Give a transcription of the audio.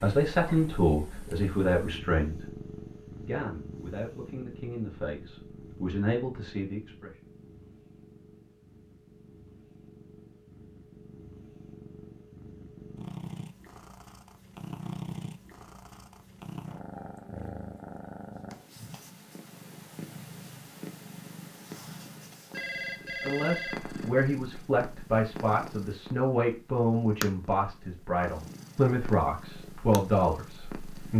As they sat in talk, as if without restraint, Gan, without looking the king in the face, was enabled to see the expression. Unless where he was flecked by spots of the snow-white foam which embossed his bridle. Plymouth Rocks, $12.